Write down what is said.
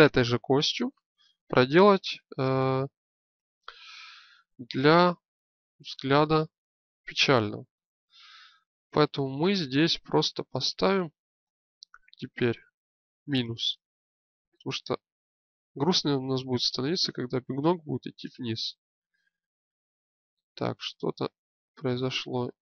этой же костью проделать для взгляда печального. Поэтому мы здесь просто поставим теперь минус. Потому что грустно у нас будет становиться, когда бигног будет идти вниз. Так, что-то произошло